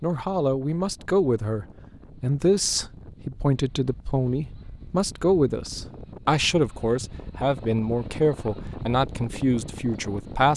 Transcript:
Norhala, we must go with her. And this, he pointed to the pony, must go with us. I should, of course, have been more careful and not confused future with past.